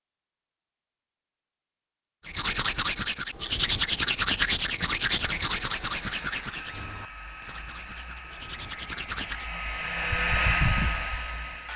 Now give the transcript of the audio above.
(no speech)